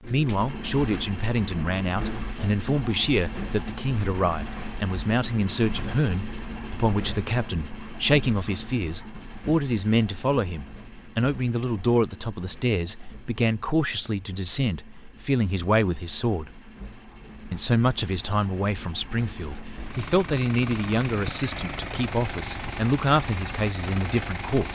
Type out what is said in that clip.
Meanwhile, Shoreditch and Paddington ran out and informed Bouchier that the king had arrived and was mounting in search of Herne, upon which the captain, shaking off his fears, ordered his men to follow him, and opening the little door at the top of the stairs, began cautiously to descend, feeling his way with his sword. In so much of his time away from Springfield, he felt that he needed a younger assistant to keep office and look after his cases in the different courts.